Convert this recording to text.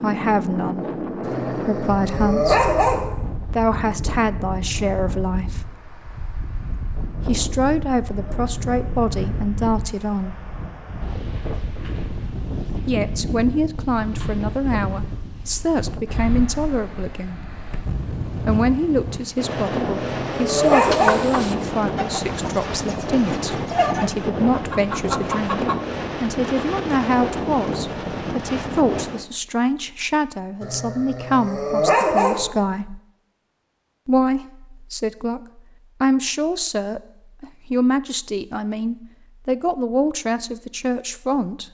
"I have none," replied Hans. "Thou hast had thy share of life." He strode over the prostrate body and darted on. Yet, when he had climbed for another hour, his thirst became intolerable again, and when he looked at his bottle, he saw that there were only 5 or 6 drops left in it, and he would not venture to drink, and he did not know how it was, but he thought that a strange shadow had suddenly come across the blue sky. "Why," said Gluck, "I am sure, sir, your Majesty, I mean, they got the water out of the church font,